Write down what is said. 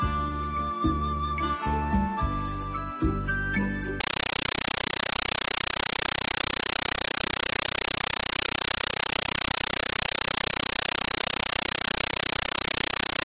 (no speech)